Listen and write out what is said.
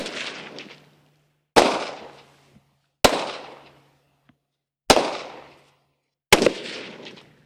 (no speech)